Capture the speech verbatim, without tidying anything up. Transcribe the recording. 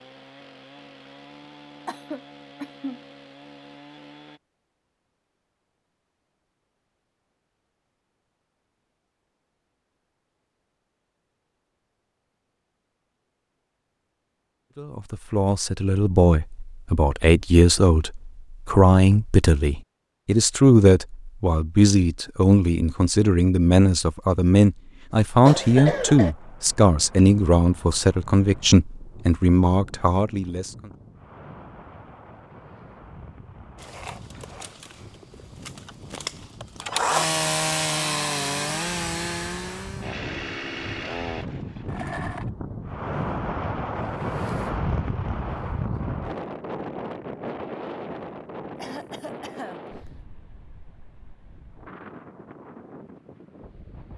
Of the floor sat a little boy, about eight years old, crying bitterly. It is true that, while busied only in considering the manners of other men, I found here, too, scarce any ground for settled conviction, and remarked hardly less con